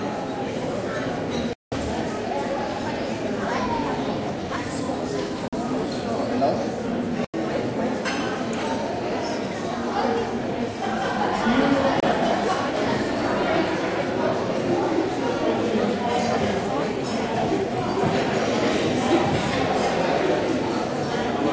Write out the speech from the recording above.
(no speech)